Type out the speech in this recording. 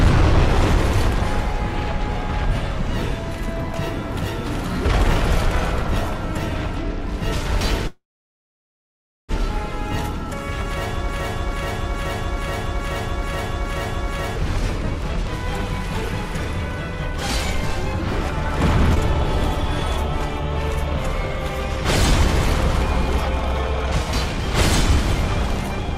(no speech)